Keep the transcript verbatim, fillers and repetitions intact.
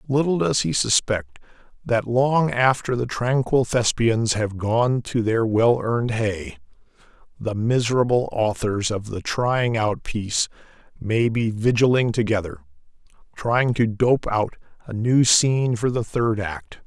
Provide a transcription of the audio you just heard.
Little does he suspect that long after the tranquil Thespians have gone to their well-earned hay, the miserable authors of the trying out piece may be vigiling together, trying to dope out a new scene for the third act.